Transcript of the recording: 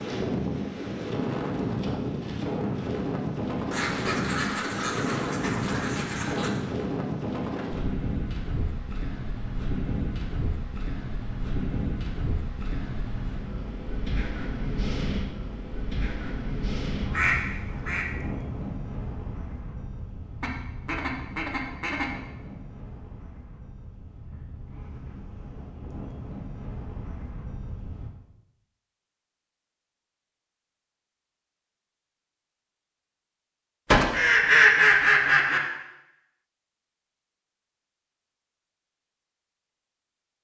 (no speech)